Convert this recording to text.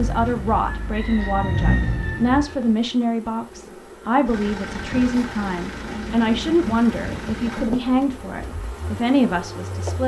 is utter rot, breaking the water jug. And as for the missionary box, I believe it's a treason crime, and I shouldn't wonder if you could be hanged for it, if any of us was to split